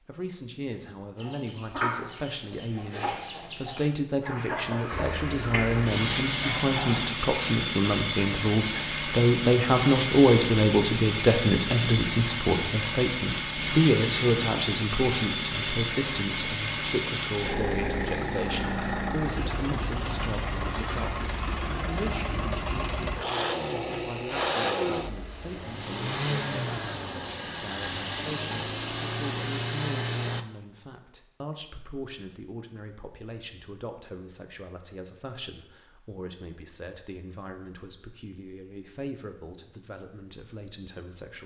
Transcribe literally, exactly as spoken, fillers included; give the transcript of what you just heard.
of recent years, however, many writers, especially alienists, have stated their conviction that sexual desire in men tends to be heightened at approximately monthly intervals, though they have not always been able to give definite evidence in support of their statements. Beard, who attaches importance to the persistence of a cyclical period of gestation, calls it the infant's judgment of the god. This notion may be suggested by the absence of definite statements on the appropriateness of sexual desire at menstruation, because it is more of an unknown fact. A large proportion of the ordinary population to adopt homosexuality as a fashion, or it may be said the environment was peculiarly favourable to the development of latent homosexual